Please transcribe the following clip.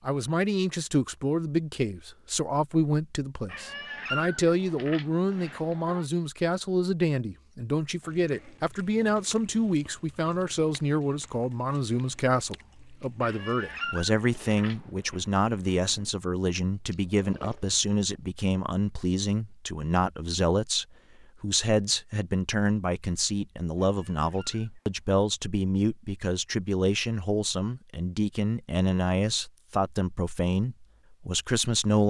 I was mighty anxious to explore the big caves, so off we went to the place. And I tell you, the old ruin they call Montezuma's Castle is a dandy, and don't you forget it. After being out some 2 weeks, we found ourselves near what is called Montezuma's Castle, up by the Verde. Was everything which was not of the essence of religion to be given up as soon as it became unpleasing to a knot of zealots, whose heads had been turned by conceit and the love of novelty? Village bells to be mute because tribulation wholesome, and Deacon Ananias thought them profane? Was Christmas no